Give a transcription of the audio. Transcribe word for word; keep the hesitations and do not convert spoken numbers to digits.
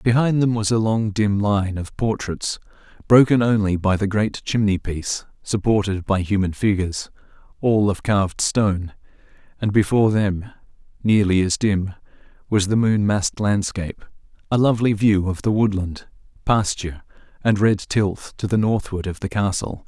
Behind them was a long dim line of portraits, broken only by the great chimney-piece, supported by human figures, all of carved stone, and before them, nearly as dim, was the moon-massed landscape, a lovely view of the woodland, pasture, and red tilth to the northward of the castle.